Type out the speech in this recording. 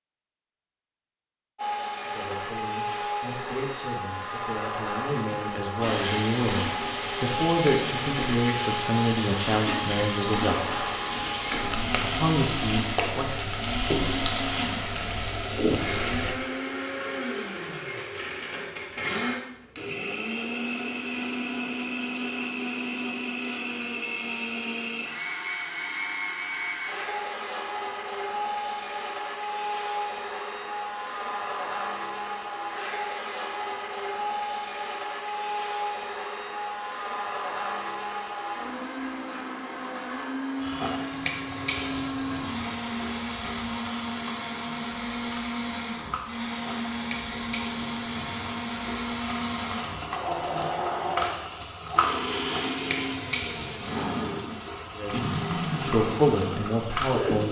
That's great, Sherman. Okay, like I married as well as a new woman. Before their secretive marriage fraternity and childless marriage was exhausted. Upon your seas, what ready to grow fuller and more powerful